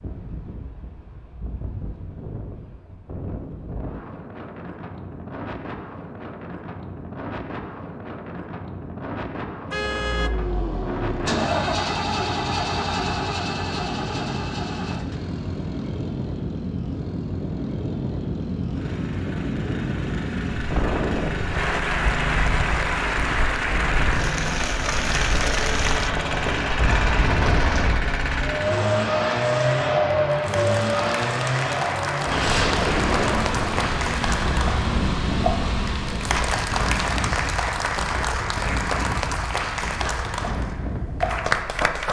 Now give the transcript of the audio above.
(no speech)